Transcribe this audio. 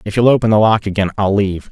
If you'll open the lock again, I'll leave.